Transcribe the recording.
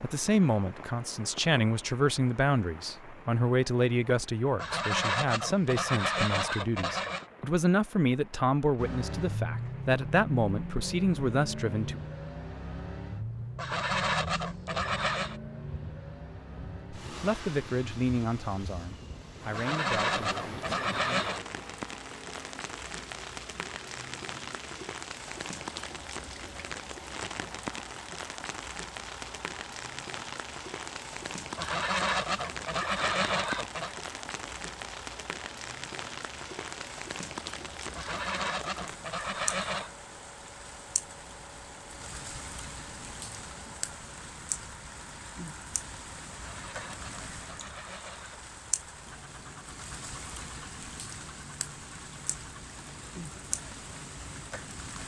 At the same moment, Constance Channing was traversing the Boundaries, on her way to Lady Augusta York's, where she had some day since commenced her duties. It was enough for me that Tom bore witness to the fact that at that moment proceedings were thus driven to. Left the vicarage leaning on Tom's arm. I rang the bell.